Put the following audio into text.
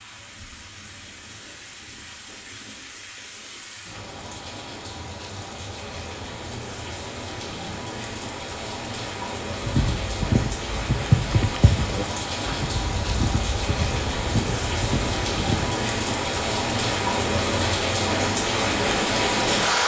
(no speech)